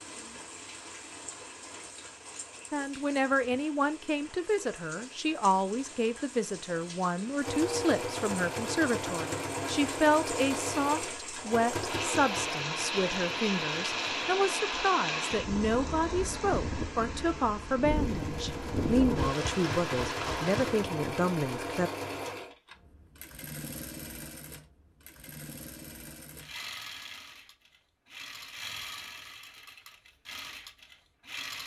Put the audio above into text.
And whenever anyone came to visit her, she always gave the visitor 1 or 2 slips from her conservatory. She felt a soft, wet substance with her fingers, and was surprised that nobody spoke or took off her bandage. Meanwhile, the 2 brothers, never thinking of Gumlin's clever...